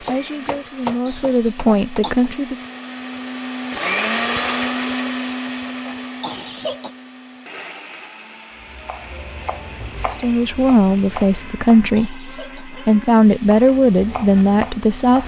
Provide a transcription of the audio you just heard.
As you go to the northward of the point, the country distinguished well the face of the country, and found it better wooded than that to the south.